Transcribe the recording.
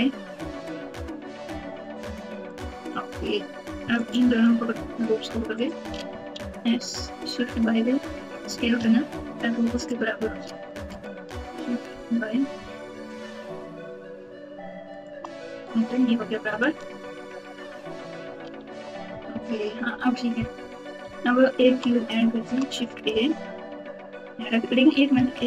Oke, in dalam box sebagai shift kembali scale tengah dan fokus ke berakhir shift kembali kemudian di bagian berakhir. Okay हाँ अब ठीक है। अब एक cube add करते हैं शिफ्ट ए लेकिन एक